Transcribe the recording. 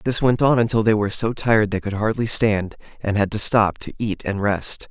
This went on until they were so tired they could hardly stand and had to stop to eat and rest.